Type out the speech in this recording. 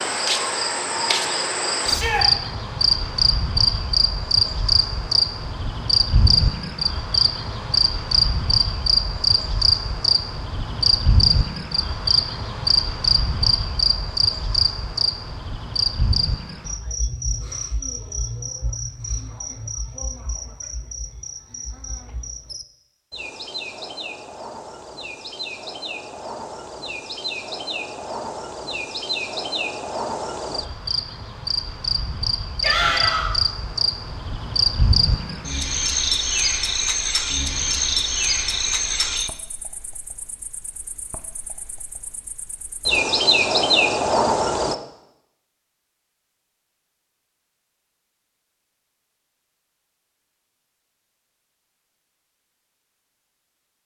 (no speech)